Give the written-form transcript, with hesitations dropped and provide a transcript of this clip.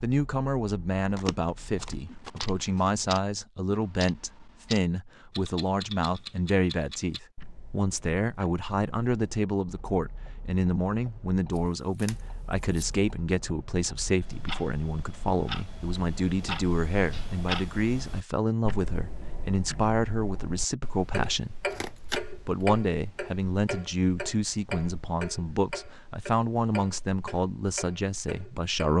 The newcomer was a man of about 50, approaching my size, a little bent, thin, with a large mouth and very bad teeth. Once there, I would hide under the table of the court, and in the morning, when the door was open, I could escape and get to a place of safety before anyone could follow me. It was my duty to do her hair, and by degrees, I fell in love with her, and inspired her with a reciprocal passion. But one day, having lent a Jew 2 sequins upon some books, I found one amongst them called Le Sagesse by Charron.